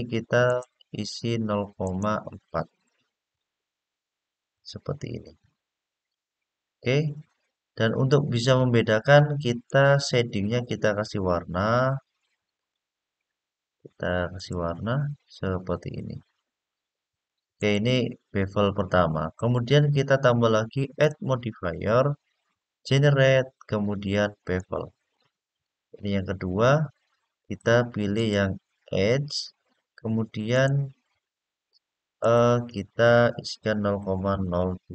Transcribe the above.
kita isi 0,4 seperti ini. Oke, dan untuk bisa membedakan kita shadingnya kita kasih warna, seperti ini. Oke, ini bevel pertama. Kemudian kita tambah lagi add modifier, generate, kemudian bevel. Ini yang kedua, kita pilih yang edge, kemudian kita isikan 0,02.